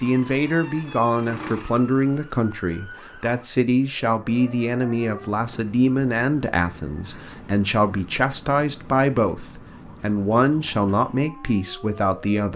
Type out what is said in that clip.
the invader be gone after plundering the country, that city shall be the enemy of Lacedaemon and Athens, and shall be chastised by both, and one shall not make peace without the other.